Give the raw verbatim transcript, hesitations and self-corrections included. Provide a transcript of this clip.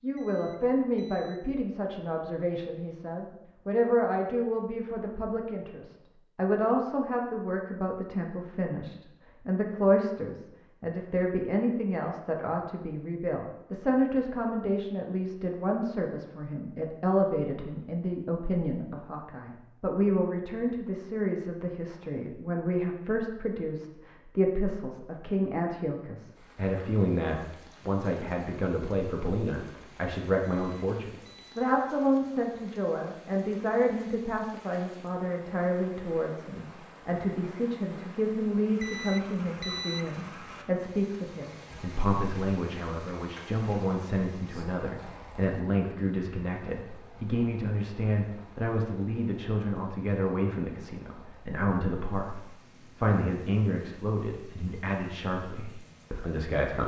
"You will offend me by repeating such an observation," he said. "Whatever I do will be for the public interest. I would also have the work about the Temple finished, and the cloisters, and if there be anything else that ought to be rebuilt." The Senator's commendation at least did one service for him: it elevated him in the opinion of Hawkeye. But we will return to the series of the history when we have first produced the epistles of King Antiochus. I had a feeling that once I had begun to play for Polina, I should wreck my own fortunes. But Absalom sent to Joab and desired him to pacify his father entirely towards him, and to beseech him to give him leave to come to him to see him, and speak with him. In pompous language, however, which jumbled one sentence into another, and at length grew disconnected, he gave me to understand that I was to lead the children altogether away from the casino, and out into the park. Finally his anger exploded, and he added sharply, "Undisguised